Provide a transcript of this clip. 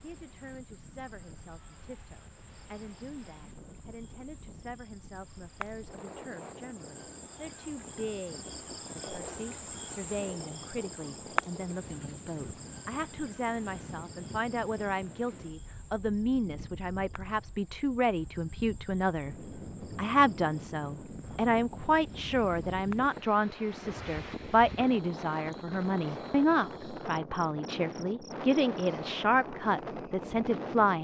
He had determined to sever himself from Tifto, and in doing that, had intended to sever himself from affairs of the turf generally. "They're too big," said Percy, surveying them critically, and then looking at his boat. "I have to examine myself and find out whether I am guilty of the meanness which I might perhaps be too ready to impute to another. I have done so, and I am quite sure that I am not drawn to your sister by any desire for her money." "Off!" cried Polly, cheerfully, giving it a sharp cut that sent it flying.